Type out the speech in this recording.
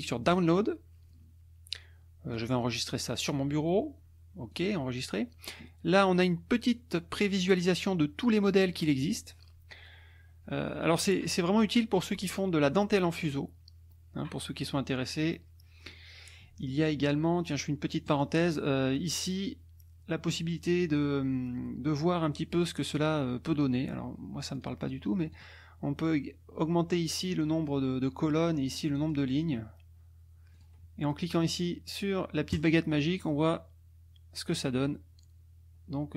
Sur Download, je vais enregistrer ça sur mon bureau. Ok, enregistré. Là, on a une petite prévisualisation de tous les modèles qu'il existe. Alors, c'est vraiment utile pour ceux qui font de la dentelle en fuseau. Hein, pour ceux qui sont intéressés. Il y a également, tiens, je fais une petite parenthèse, ici, la possibilité de voir un petit peu ce que cela peut donner. Alors, moi, ça ne me parle pas du tout, mais on peut augmenter ici le nombre de colonnes et ici le nombre de lignes. Et en cliquant ici sur la petite baguette magique, on voit ce que ça donne. Donc